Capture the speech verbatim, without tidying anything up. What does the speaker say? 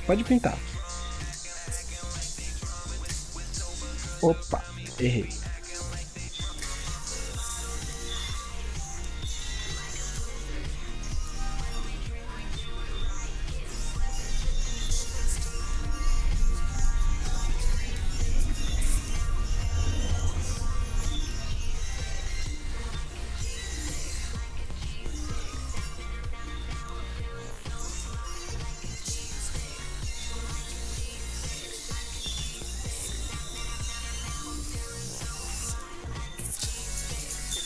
Pode pintar. Opa, errei.